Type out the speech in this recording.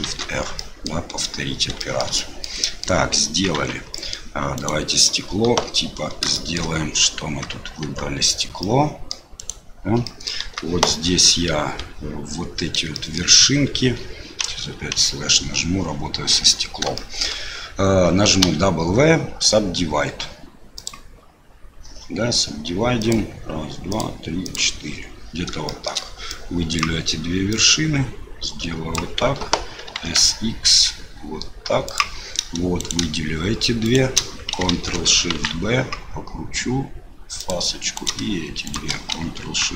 Shift-R. Да, повторить операцию. Так, сделали. Давайте стекло. Типа сделаем, что мы тут выбрали стекло. Вот здесь я вот эти вот вершинки. Сейчас опять слэш нажму, работаю со стеклом. Нажму W, Subdivide. Да, Subdividing. 1, 2, 3, 4. Где-то вот так. Выделю эти две вершины. Сделаю вот так. SX. Вот так. Вот, выделю эти две. Ctrl-Shift-B. Покручу фасочку. И эти две. Ctrl-Shift.